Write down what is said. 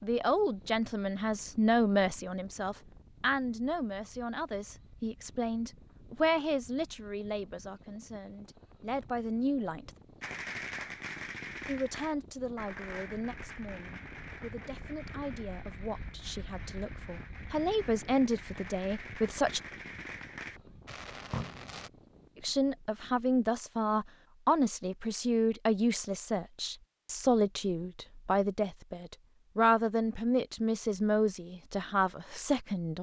The old gentleman has no mercy on himself, and no mercy on others, he explained, where his literary labours are concerned. Led by the new light, he returned to the library the next morning with a definite idea of what she had to look for. Her labours ended for the day with such conviction of having thus far honestly pursued a useless search, solitude by the deathbed, rather than permit Mrs. Mosey to have a second